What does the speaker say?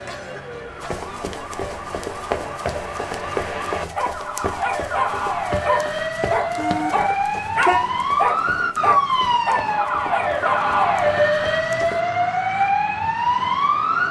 (no speech)